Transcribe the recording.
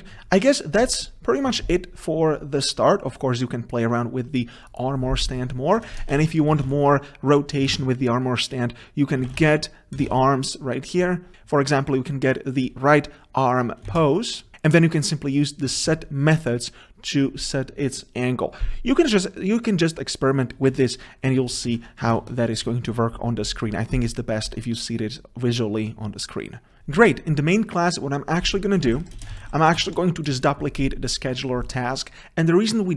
I guess that's pretty much it for the start. Of course, you can play around with the armor stand more, and if you want more rotation with the armor stand, you can get the arms right here. For example, you can get the right arm pose, and then you can simply use the set methods to set its angle. You can just experiment with this and you'll see how that is going to work on the screen. I think it's the best if you see it visually on the screen. Great. In the main class, what I'm actually going to do, I'm actually going to just duplicate the scheduler task, and the reason we